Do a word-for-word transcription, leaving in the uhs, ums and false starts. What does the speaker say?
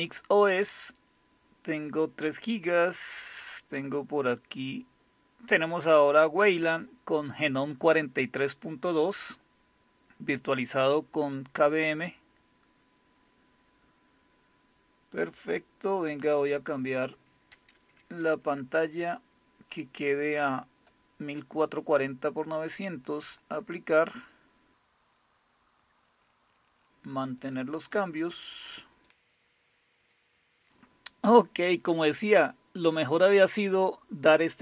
NixOS, tengo tres gigas, tengo por aquí, tenemos ahora Wayland con Genome cuarenta y tres punto dos, virtualizado con K V M. Perfecto, venga, voy a cambiar la pantalla que quede a mil cuatrocientos cuarenta por novecientos, aplicar, mantener los cambios. Ok, como decía, lo mejor había sido dar este